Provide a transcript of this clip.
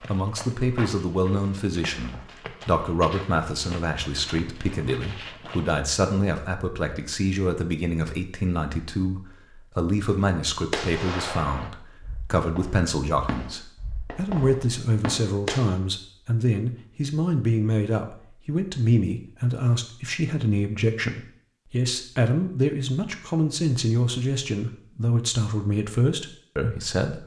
Amongst the papers of the well-known physician, Dr. Robert Matheson of Ashley Street, Piccadilly, who died suddenly of apoplectic seizure at the beginning of 1892, a leaf of manuscript paper was found, covered with pencil jottings. Adam read this over several times, and then, his mind being made up, he went to Mimi and asked if she had any objection. "Yes, Adam, there is much common sense in your suggestion, though it startled me at first," he said.